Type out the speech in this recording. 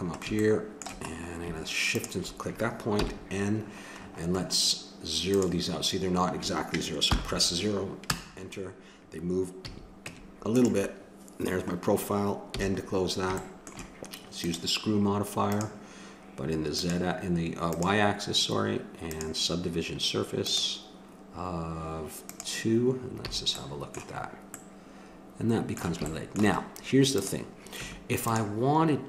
come up here, and I'm going to shift and click that point, N, and let's zero these out. See, they're not exactly zero, so press 0, enter, they move a little bit, and there's my profile, N to close that. Let's use the screw modifier, but in the y-axis, sorry, and subdivision surface of 2, and let's just have a look at that. And that becomes my leg. Now, here's the thing. If I wanted